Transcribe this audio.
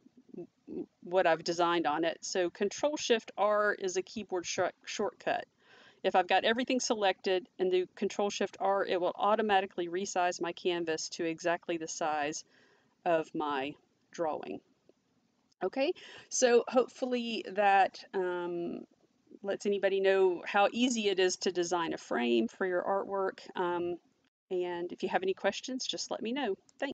what I've designed on it. So Control-Shift-R is a keyboard shortcut. If I've got everything selected and do Control-Shift-R, it will automatically resize my canvas to exactly the size of my drawing. Okay, so hopefully that lets anybody know how easy it is to design a frame for your artwork. And if you have any questions, just let me know. Thanks.